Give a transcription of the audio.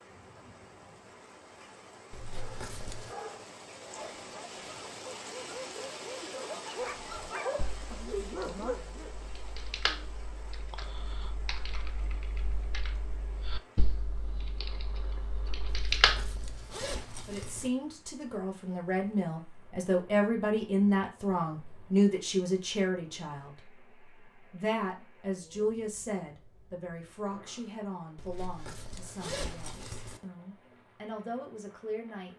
But it seemed to the girl from the Red Mill as though everybody in that throng knew that she was a charity child. That, as Julia said, the very frock she had on belonged to somebody else. And although it was a clear night